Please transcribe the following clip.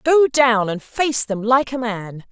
Go down and face them like a man.